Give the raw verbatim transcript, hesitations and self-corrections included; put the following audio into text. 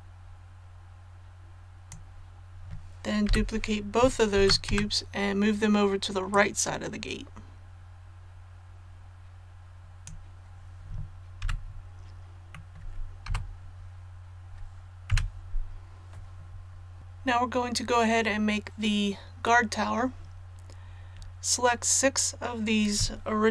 Then duplicate both of those cubes and move them over to the right side of the gate. Now we're going to go ahead and make the guard tower. Select six of these original